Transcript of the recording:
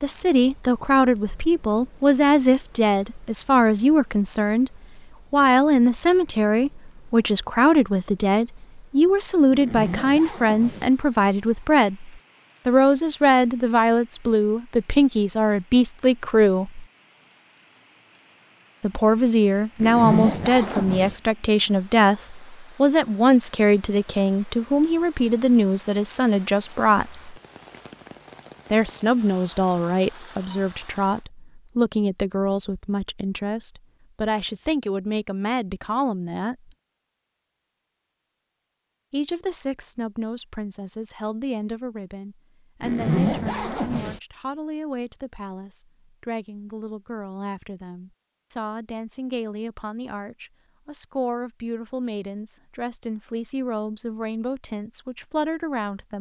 The city, though crowded with people, was as if dead, as far as you were concerned, while in the cemetery, which is crowded with the dead, you were saluted by kind friends and provided with bread. The rose is red, the violets blue, the Pinkies are a beastly crew. The poor Vizier, now almost dead from the expectation of death, was at once carried to the king, to whom he repeated the news that his son had just brought. "They're snub-nosed all right," observed Trot, looking at the girls with much interest, "but I should think it would make 'em mad to call 'em that." Each of the 6 snub-nosed princesses held the end of a ribbon, and then they turned and marched haughtily away to the palace, dragging the little girl after them. They saw, dancing gaily upon the arch, a score of beautiful maidens, dressed in fleecy robes of rainbow tints which fluttered around them